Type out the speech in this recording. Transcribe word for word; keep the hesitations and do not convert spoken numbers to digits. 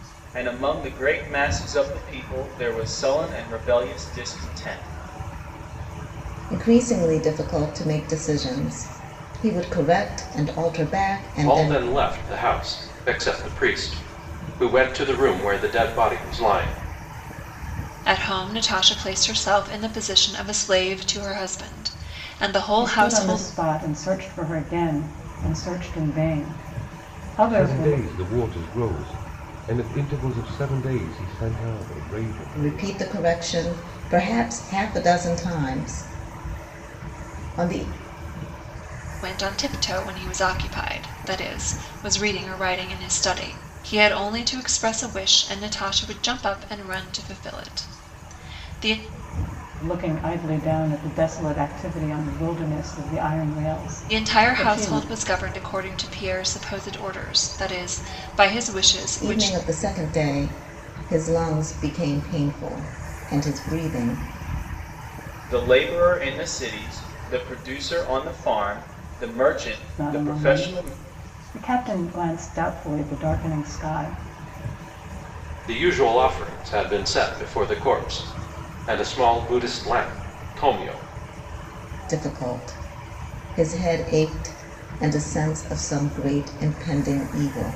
And among the great masses of the people there was sullen and rebellious discontent. Increasingly difficult to make decisions. He would correct and alter back and All then... then left the house, except the priest, who went to the room where the dead body was lying. At home, Natasha placed herself in the position of a slave to her husband, and the whole household... She stood on the spot and searched for her again, and searched in vain. Others Seven were... days the waters rose, and at intervals of seven days he sent out a raven. Repeat the correction, perhaps half a dozen times. On the... Went on tiptoe when he was occupied, that is, was reading or writing in his study. He had only to express a wish, and Natasha would jump up and run to fulfill it. The... Looking idly down at the desolate activity on the wilderness of the iron rails. The entire household was governed according to Pierre's supposed orders, that is, by his wishes, which... Evening of the second day, his lungs became painful, and his breathing. The laborer in the cities, the producer on the farm, the merchant, Not the professional... The captain glanced doubtfully at the darkening sky. The usual offerings had been set before the corpse, and a small Buddhist lamp, Tomyo. Difficult. His head ached, and a sense of some great impending evil.